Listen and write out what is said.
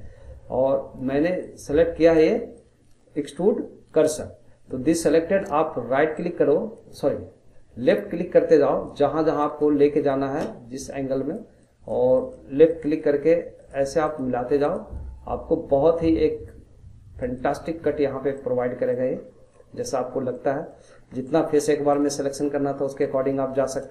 और मैंने सेलेक्ट किया है ये एक्सट्रूड कर्सर। तो दिस सेलेक्टेड, आप राइट क्लिक करो, सॉरी लेफ्ट क्लिक करते जाओ जहां जहां आपको लेके जाना है जिस एंगल में, और लेफ्ट क्लिक करके ऐसे आप मिलाते जाओ। आपको बहुत ही एक फैंटास्टिक कट यहाँ पे प्रोवाइड करेगा ये, जैसा आपको लगता है। जितना फेस एक बार में सिलेक्शन करना था उसके अकॉर्डिंग आप जा सकते